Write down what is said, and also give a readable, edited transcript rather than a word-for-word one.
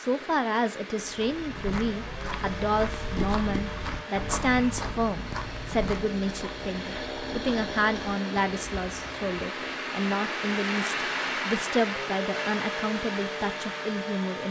So far as it is raining for me, Adolphe Norman, that stands firm, said the good natured painter, putting a hand on Ladislaw's shoulder, and not in the least disturbed by the unaccountable touch of ill humor